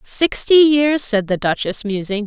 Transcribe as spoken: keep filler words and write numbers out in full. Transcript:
Sixty years, said the Duchess, musing.